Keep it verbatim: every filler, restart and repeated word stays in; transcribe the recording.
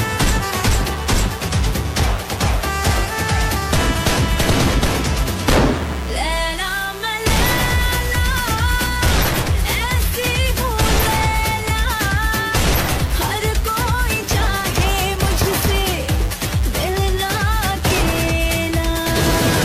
(no speech)